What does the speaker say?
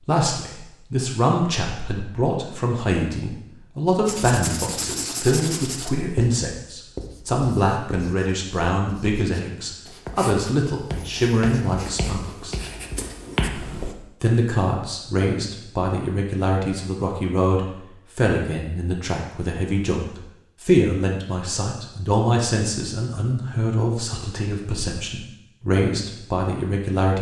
Lastly, this rum chap had brought from Haiti a lot of bandboxes filled with queer insects, some black and reddish-brown, big as eggs, others little, shimmering like sparks. Then the carts, raised by the irregularities of the rocky road, fell again in the track with a heavy jolt. Fear lent my sight and all my senses an unheard-of subtlety of perception. Raised by the irregularities